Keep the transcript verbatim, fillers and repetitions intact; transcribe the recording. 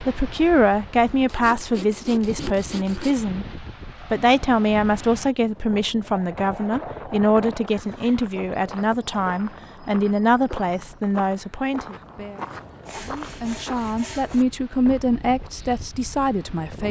The procurer gave me a pass for visiting this person in prison, but they tell me I must also get permission from the governor in order to get an interview at another time and in another place than those appointed. There, youth and chance led me to commit an act that decided my fate.